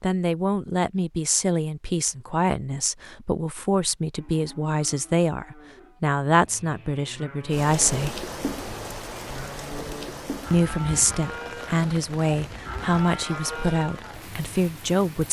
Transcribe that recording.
then they won't let me be silly in peace and quietness, but will force me to be as wise as they are. Now that's not British liberty, I say. Knew from his step and his way how much he was put out, and feared Job would